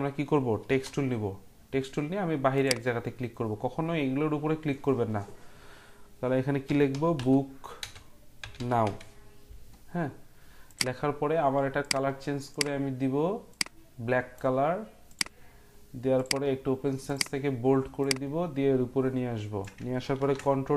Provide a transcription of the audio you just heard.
আমরা কি করব টেক্সট টুল নিব টেক্সট টুল নিয়ে আমি বাইরে এক জায়গাতে ক্লিক করব কখনো এগুলোর উপরে ক্লিক করবেন না তাহলে এখানে কি লিখব বুক নাও হ্যাঁ লেখার পরে আবার এটা কালার চেঞ্জ করে আমি দিব ব্ল্যাক কালার দেওয়ার পরে একটু ওপেন সেন্স থেকে বোল্ড করে দিব দিয়ে এর উপরে নিয়ে আসব নিয়ে আসার পরে কন্ট্রোল